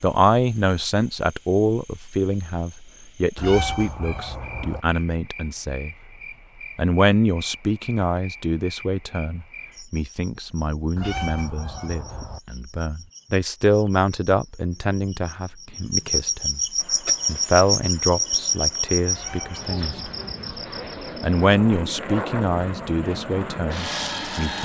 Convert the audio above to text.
Though I no sense at all of feeling have, yet your sweet looks do animate and save. And when your speaking eyes do this way turn, methinks my wounded members live and burn. They still mounted up, intending to have kissed him, and fell in drops like tears because they missed him. And when your speaking eyes do this way turn, methinks